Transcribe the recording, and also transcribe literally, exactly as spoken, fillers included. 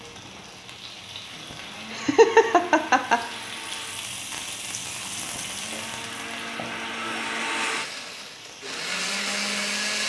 (no speech)